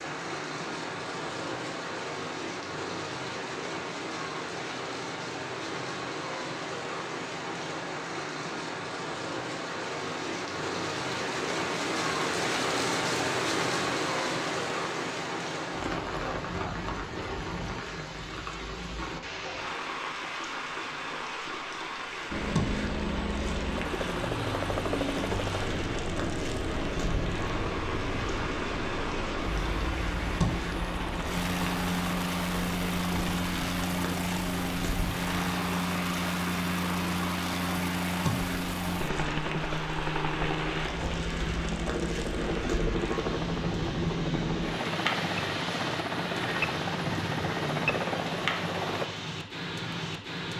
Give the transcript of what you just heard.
(no speech)